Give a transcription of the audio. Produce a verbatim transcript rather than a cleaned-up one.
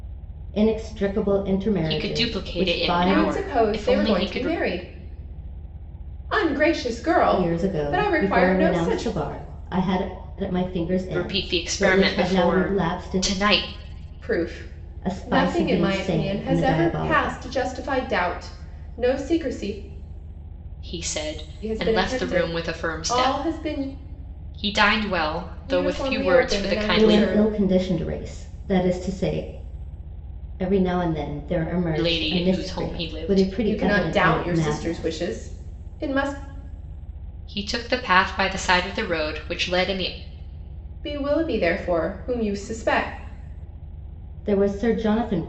Inextricable He could intermarriages, duplicate which it in an I don't five hour. suppose If they were only going he to be could. Re- married. Ungracious girl! years But I ago, before I required no renounced such. the bar, I had it at my fingers' ends, Repeat the but which experiment had now before relapsed into tonight. proof. a spice of Nothing, in being my sane opinion, in has the ever diabolical. passed to justify doubt. No secrecy He said, has and been left the attempted. room with a firm step. All has been He dined well, though with few uniformly words for open the and kindly We're an unreserved. ill-conditioned race. That is to say, every now and then there emerged lady a in whose home he miscreant lived. with a pretty You cannot evident doubt your madness. sister's wishes. It must He took the path by the side of the road which led in the be Willoughby, therefore, whom you suspect. There was Sir Jonathan